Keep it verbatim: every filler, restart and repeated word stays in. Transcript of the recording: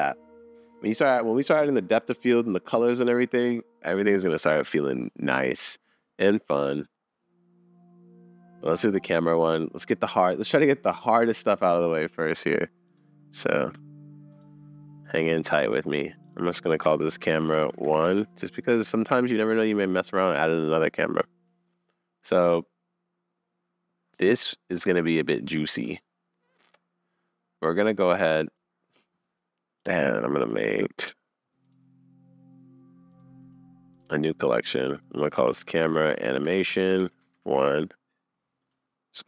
that. When you start, when we start in the depth of field and the colors and everything, everything's gonna start feeling nice and fun. Well, let's do the camera one. Let's get the hard. Let's try to get the hardest stuff out of the way first here. So, hang in tight with me. I'm just gonna call this camera one, just because sometimes you never know, you may mess around and add in another camera. So, this is gonna be a bit juicy. We're gonna go ahead. And I'm gonna make a new collection. I'm gonna call this camera animation one. Just